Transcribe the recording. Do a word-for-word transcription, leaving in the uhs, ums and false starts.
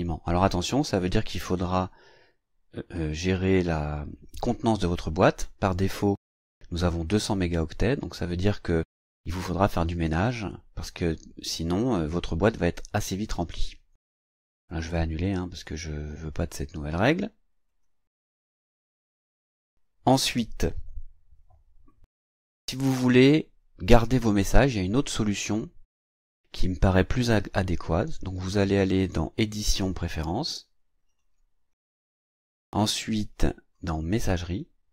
Alors attention, ça veut dire qu'il faudra euh, gérer la contenance de votre boîte. Par défaut, nous avons deux cents mégaoctets, donc ça veut dire que il vous faudra faire du ménage, parce que sinon euh, votre boîte va être assez vite remplie. Là, je vais annuler, hein, parce que je veux pas de cette nouvelle règle. Ensuite, si vous voulez garder vos messages, il y a une autre solution qui me paraît plus adéquate. Donc vous allez aller dans Édition, Préférences. Ensuite, dans Messagerie.